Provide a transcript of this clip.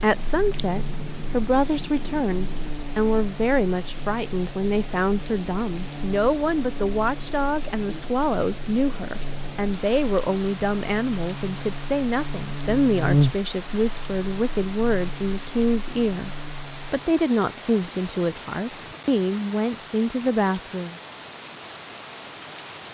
At sunset her brothers returned, and were very much frightened when they found her dumb. No one but the watch dog and the swallows knew her, and they were only dumb animals and could say nothing. Then the Archbishop whispered wicked words in the King's ear, but they did not sink into his heart. He went into the bathroom.